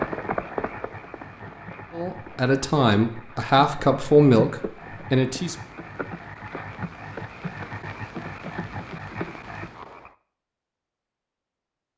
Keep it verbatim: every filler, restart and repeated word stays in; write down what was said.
At a time, a half cup full milk, and a teaspoon